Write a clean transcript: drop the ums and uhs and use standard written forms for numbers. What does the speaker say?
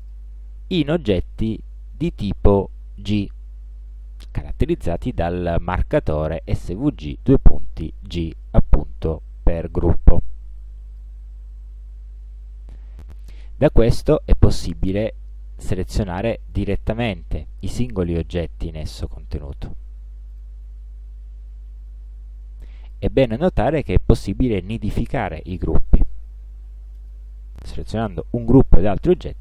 in oggetti di tipo G, caratterizzati dal marcatore svg G appunto per gruppo. Da questo è possibile selezionare direttamente i singoli oggetti in esso contenuto. È bene notare che è possibile nidificare i gruppi, selezionando un gruppo ed altri oggetti